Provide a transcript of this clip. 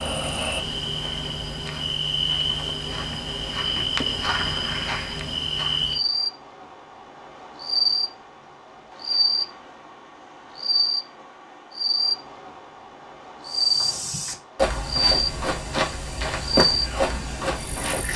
(no speech)